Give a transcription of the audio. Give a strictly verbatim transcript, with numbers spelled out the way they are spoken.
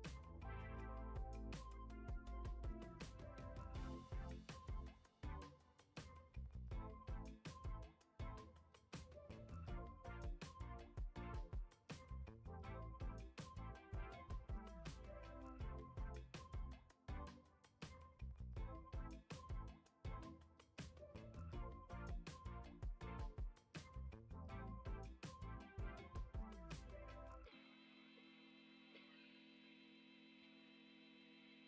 (no speech)